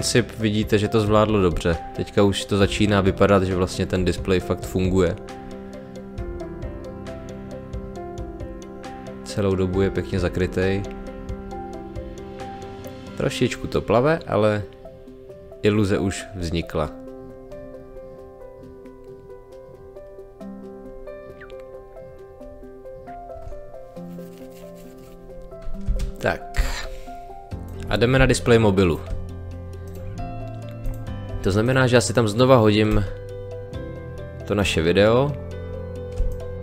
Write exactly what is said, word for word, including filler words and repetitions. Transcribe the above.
princip vidíte, že to zvládlo dobře. Teďka už to začíná vypadat, že vlastně ten displej fakt funguje. Celou dobu je pěkně zakrytej. Trošičku to plave, ale iluze už vznikla. Tak. A jdeme na displej mobilu. To znamená, že já si tam znova hodím to naše video.